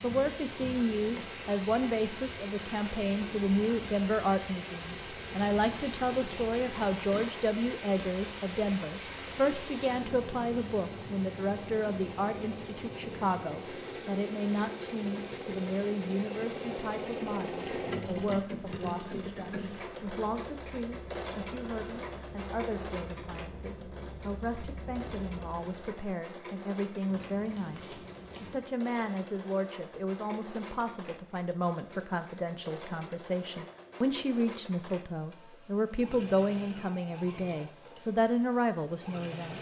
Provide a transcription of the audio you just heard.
The work is being used as one basis of the campaign for the new Denver Art Museum, and I like to tell the story of how George W. Eggers of Denver first began to apply the book when the director of the Art Institute Chicago, that it may not seem to the merely university type of mind a work of lofty structure, with logs of trees, a few hurdles, and other great appliances. A rustic banqueting hall was prepared, and everything was very nice. To such a man as his lordship, it was almost impossible to find a moment for confidential conversation. When she reached Mistletoe, there were people going and coming every day, so that an arrival was no event.